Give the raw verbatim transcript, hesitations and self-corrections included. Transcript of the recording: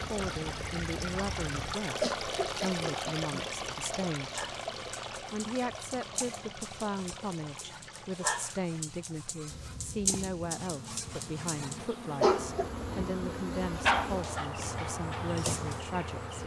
ordered in the elaborate dress only amongst the stage, and he accepted the profound homage with a sustained dignity seen nowhere else but behind footlights and in the condensed falseness of some grossly tragic